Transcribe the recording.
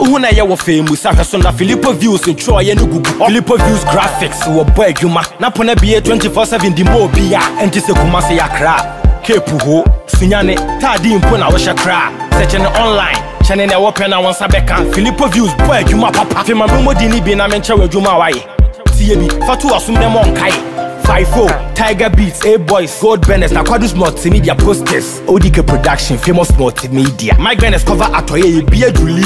Uhuna ya wa famous aka so na Filippo Views ntro ya no gugu Filippo Views graphics wo boy adwuma na pona be 24/7 di mo bia enti se kuma se yakra kepu ho sunyane tadi mpo na wo shakra search online chane na wo pena won sabeka Filippo Views boy adwuma papa fe ma bomodi ni bi na menche wadwuma waye tie bi fatu asum dem on kai 54 Tiger Beats, A-Boys, Gold Bennett, Aquadus Multimedia Posters, ODK Production, Famous Multimedia. Mike Bennett cover Atoye, Bia Julie,